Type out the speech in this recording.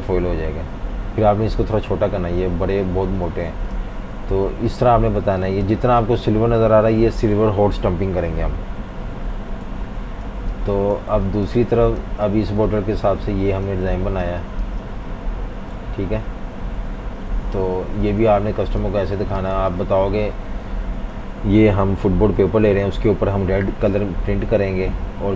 Foil हो जाएगा। फिर आपने इसको थोड़ा छोटा करना है, ये बड़े बहुत मोटे हैं, तो इस तरह आपने बताना है। ये जितना आपको सिल्वर नज़र आ रहा है ये सिल्वर हॉट स्टम्पिंग करेंगे हम। तो अब दूसरी तरफ अब इस बॉर्डर के हिसाब से ये हमने डिज़ाइन बनाया है, ठीक है। तो ये भी आपने कस्टमर को ऐसे दिखाना है, आप बताओगे ये हम फुटबॉल पेपर ले रहे हैं, उसके ऊपर हम रेड कलर प्रिंट करेंगे और